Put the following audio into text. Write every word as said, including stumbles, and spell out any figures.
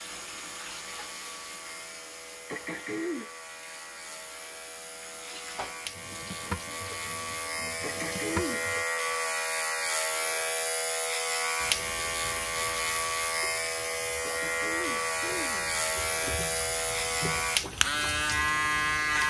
(no speech)